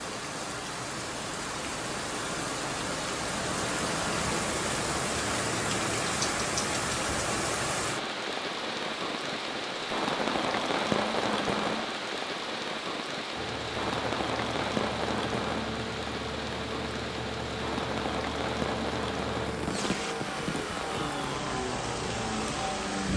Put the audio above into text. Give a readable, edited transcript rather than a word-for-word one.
(no speech)